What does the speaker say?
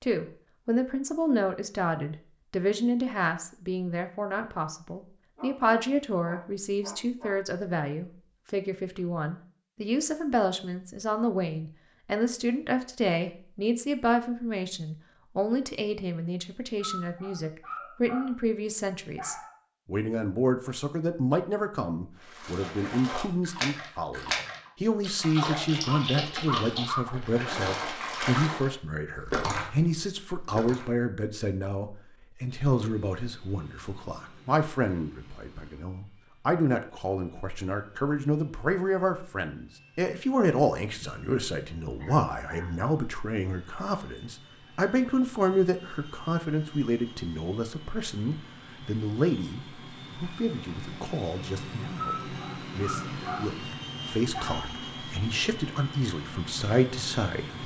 2. When the principal note is dotted, division into halves being therefore not possible, the appoggiatura receives 2/3 of the value (Fig. 51). The use of embellishments is on the wane, and the student of to day needs the above information only to aid him in the interpretation of music written in previous centuries. Waiting on board for succor that might never come would have been imprudence and folly. He only sees that she has gone back to the likeness of her better self when he first married her, and he sits for hours by her bedside now, and tells her about his wonderful clock. "My friend," replied Paganel, "I do not call in question our courage nor the bravery of our friends. If you are at all anxious on your side to know why I am now betraying her confidence, I beg to inform you that her confidence related to no less a person than the lady who favored you with a call just now, Miss—" Will's face clouded, and he shifted uneasily from side to side.